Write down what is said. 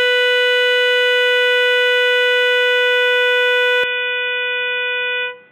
(no speech)